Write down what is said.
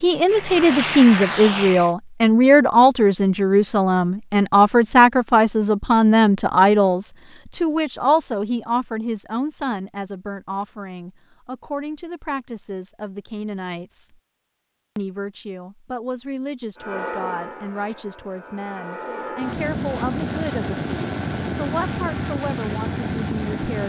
He imitated the kings of Israel and reared altars in Jerusalem and offered sacrifices upon them to idols, to which also he offered his own son as a burnt offering, according to the practices of the Canaanites. Any virtue, but was religious towards God and righteous towards men, and careful of the good of the city. For what heart soever wanted to be repaired